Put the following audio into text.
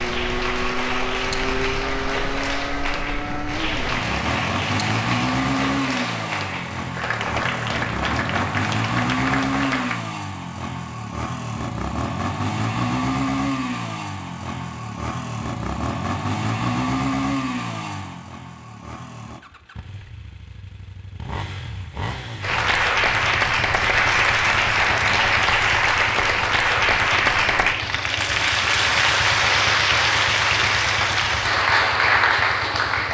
(no speech)